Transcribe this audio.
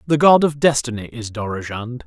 The god of destiny is Dorozhand.